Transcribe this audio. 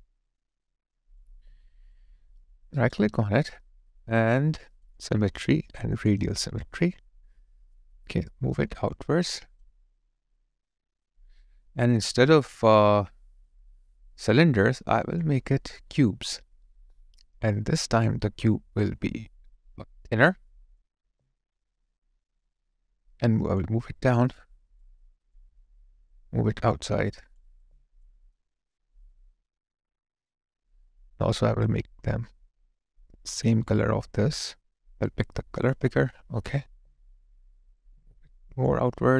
Right click on it and symmetry and radial symmetry. Okay, move it outwards. And instead of cylinders, I will make it cubes. And this time the cube will be thinner. And I will move it down, move it outside. Also, I will make them same color of this. I'll pick the color picker. Okay. More outward.